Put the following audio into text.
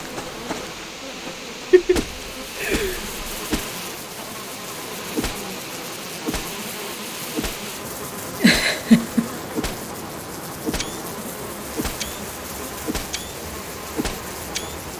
(no speech)